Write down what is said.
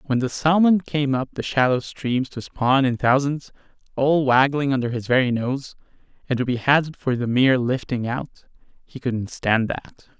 When the salmon came up the shallow streams to spawn in thousands, all waggling under his very nose, and to be hazard for the mere lifting out, he couldn't stand that.